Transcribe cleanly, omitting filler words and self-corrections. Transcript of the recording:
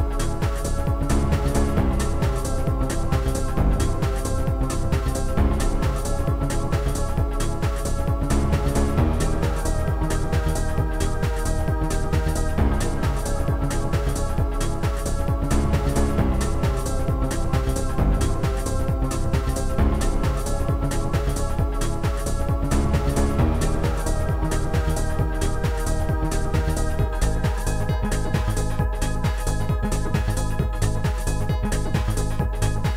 (no speech)